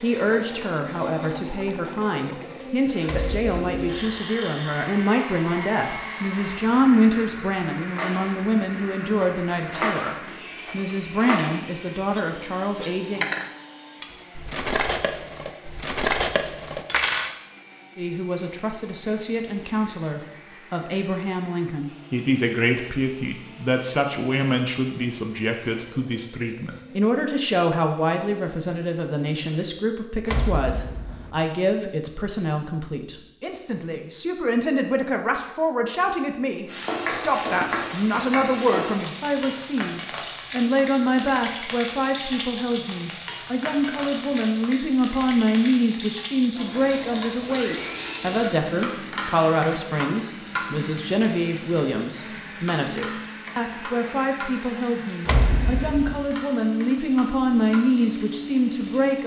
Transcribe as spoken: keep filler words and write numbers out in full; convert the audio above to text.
He urged her, however, to pay her fine, hinting that jail might be too severe on her and might bring on death. Missus John Winters Brannan was among the women who endured the night of terror. Missus Brannan is the daughter of Charles A. Dick, who was a trusted associate and counselor of Abraham Lincoln. It is a great pity that such women should be subjected to this treatment. In order to show how widely representative of the nation this group of pickets was, I give its personnel complete. Instantly, Superintendent Whitaker rushed forward, shouting at me, "Stop that! Not another word from you!" I was seized and laid on my back where five people held me, a young colored woman leaping upon my knees which seemed to break under the weight. Eva Decker, Colorado Springs. Missus Genevieve Williams, Manitou. Where five people held me, a young colored woman leaping upon my knees which seemed to break